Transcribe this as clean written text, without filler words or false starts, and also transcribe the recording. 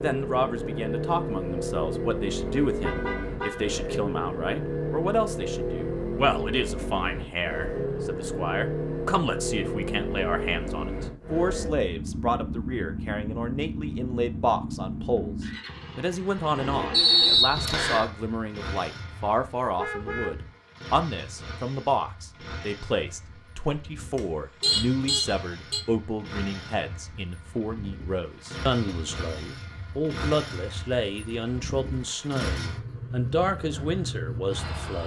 Then the robbers began to talk among themselves what they should do with him, if they should kill him outright, or what else they should do. "Well, it is a fine hare," said the squire. "Come, let's see if we can't lay our hands on it." 4 slaves brought up the rear carrying an ornately inlaid box on poles. But as he went on and on, at last he saw a glimmering of light far, far off in the wood. On this, from the box, they placed 24 newly severed, opal-grinning heads in 4 neat rows. None was low, all bloodless lay the untrodden snow, and dark as winter was the flow.